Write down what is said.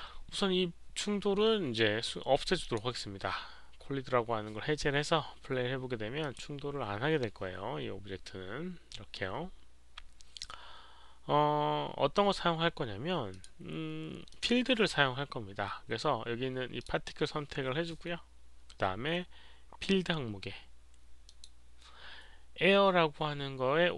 우선 이 충돌은 이제 없애주도록 하겠습니다. 콜리드라고 하는 걸 해제를 해서 플레이를 해보게 되면 충돌을 안 하게 될 거예요. 이 오브젝트는 이렇게요. 어떤 거 사용할 거냐면 필드를 사용할 겁니다. 그래서 여기 있는 이 파티클 선택을 해주고요. 그 다음에 필드 항목에 에어라고 하는 거에